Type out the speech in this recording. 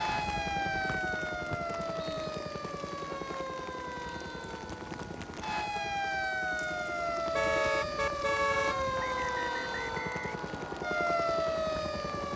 (no speech)